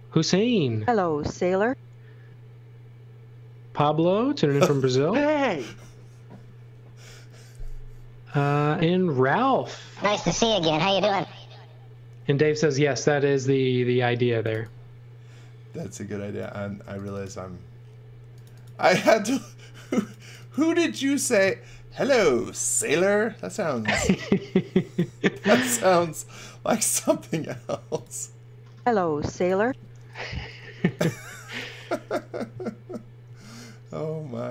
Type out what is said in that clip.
Hussein. Hello, sailor. Pablo, tuning in from Brazil. Hey. And Ralph. Nice to see you again. How you doing? And Dave says, yes, that is the idea there. That's a good idea. I realize I had to... Who did you say? Hello, sailor? That sounds... that sounds like something else. Hello, sailor. Oh, my.